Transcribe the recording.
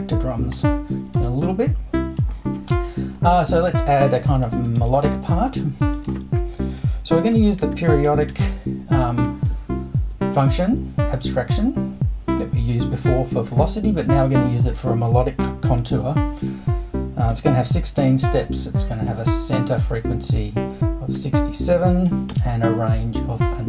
to drums in a little bit. So let's add a kind of melodic part. So we're going to use the periodic function abstraction that we used before for velocity, but now we're going to use it for a melodic contour. It's going to have 16 steps. It's going to have a center frequency of 67 and a range of